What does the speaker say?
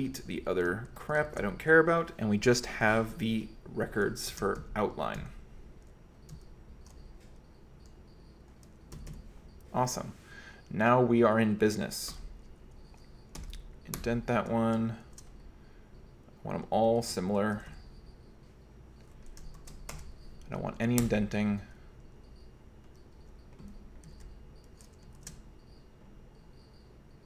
the other crap I don't care about, and we just have the records for outline. Awesome. Now we are in business. Indent that one. I want them all similar. I don't want any indenting.